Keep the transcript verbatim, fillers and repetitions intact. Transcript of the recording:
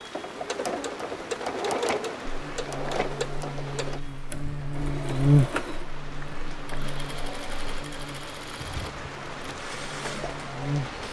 (no speech)